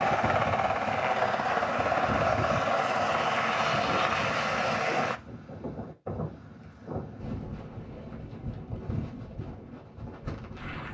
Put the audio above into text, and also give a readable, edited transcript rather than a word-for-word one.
(no speech)